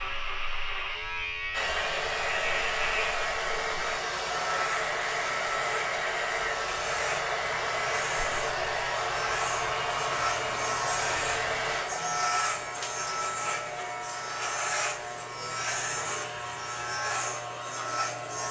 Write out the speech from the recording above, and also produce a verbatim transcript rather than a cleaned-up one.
(no speech)